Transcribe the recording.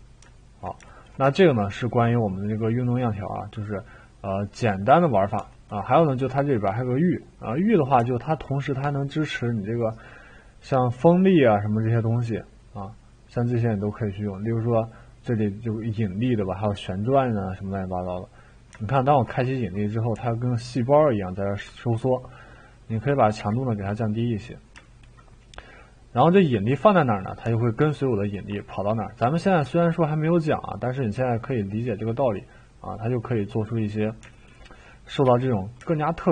好，那这个呢是关于我们的这个运动样条啊，就是简单的玩法啊。还有呢，就它这里边还有个域啊，域的话就它同时它还能支持你这个像风力啊什么这些东西啊，像这些你都可以去用。例如说这里就引力的吧，还有旋转啊什么乱七八糟的。你看，当我开启引力之后，它跟细胞一样在这收缩。你可以把强度呢给它降低一些。然后这引力放在哪儿呢？它就会跟随我的引力跑到哪儿。咱们现在虽然说还没有讲啊，但是你现在可以理解这个道理啊，它就可以做出一些受到这种更加特